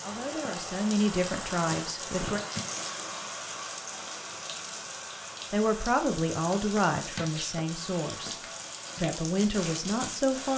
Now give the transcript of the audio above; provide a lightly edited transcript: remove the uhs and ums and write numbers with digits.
Although there are so many different tribes they were probably all derived from the same source, that the winter was not so far